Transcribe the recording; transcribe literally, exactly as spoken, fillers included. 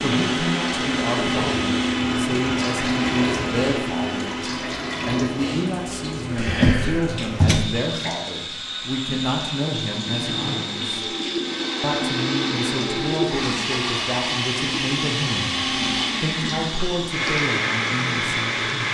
our Father, same as he is their Father. And if we do not see him and fear him as their Father, we cannot know him as ours. Not to me is so terrible a state as that in which it may be. Think how poor today and